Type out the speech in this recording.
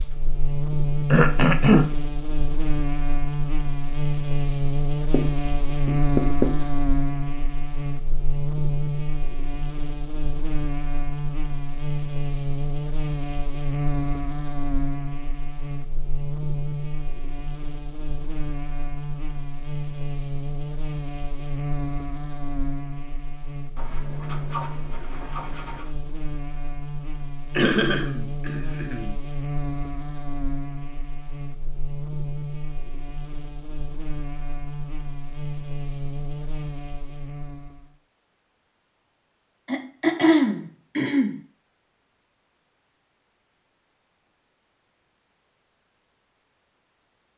(no speech)